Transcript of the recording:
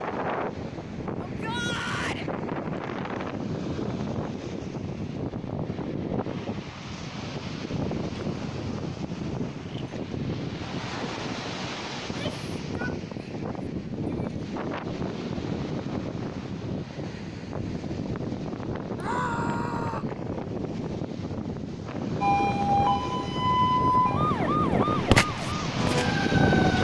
(no speech)